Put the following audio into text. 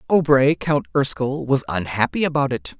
Oberey, Count Erskine, was unhappy about it.